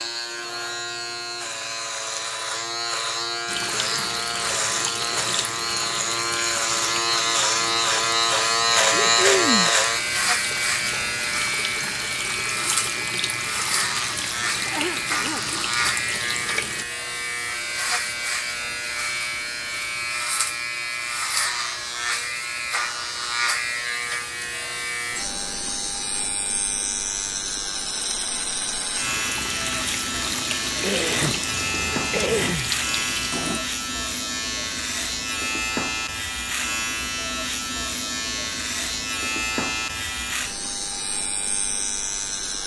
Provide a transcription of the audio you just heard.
(no speech)